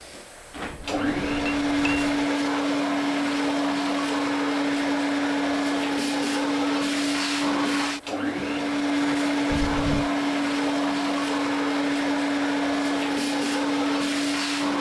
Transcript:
(no speech)